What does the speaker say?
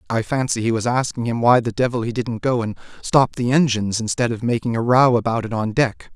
I fancy he was asking him why the devil he didn't go and stop the engines instead of making a row about it on deck.